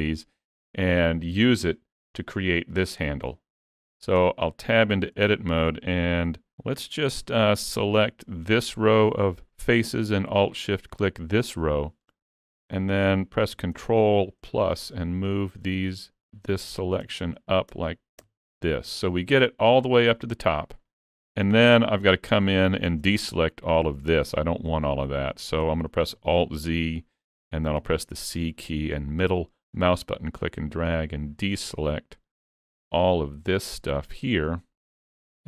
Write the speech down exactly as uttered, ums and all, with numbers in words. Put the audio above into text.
these and use it to create this handle. So I'll tab into edit mode and let's just uh, select this row of faces and Alt Shift click this row and then press Control plus and move these this selection up like this. So we get it all the way up to the top. And then I've got to come in and deselect all of this. I don't want all of that. So I'm going to press Alt Z and then I'll press the C key and middle mouse button click and drag and deselect all of this stuff here.